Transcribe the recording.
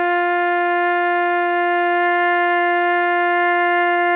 (no speech)